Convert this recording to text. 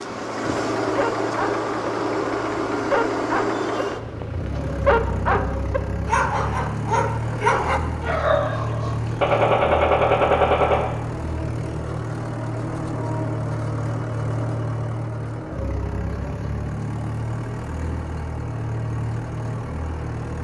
(no speech)